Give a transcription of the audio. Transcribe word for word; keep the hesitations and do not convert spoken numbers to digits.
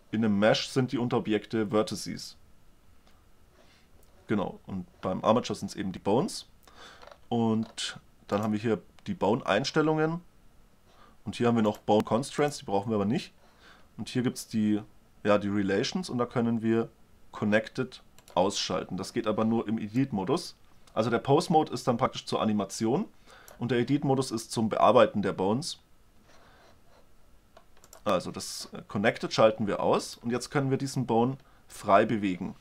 In einem Mesh sind die Unterobjekte Vertices. Genau, und beim Armature sind es eben die Bones. Und dann haben wir hier die Bone-Einstellungen. Und hier haben wir noch Bone Constraints, die brauchen wir aber nicht. Und hier gibt es die, ja, die Relations und da können wir Connected ausschalten. Das geht aber nur im Edit-Modus. Also der Pose-Mode ist dann praktisch zur Animation und der Edit-Modus ist zum Bearbeiten der Bones. Also das Connected schalten wir aus und jetzt können wir diesen Bone frei bewegen.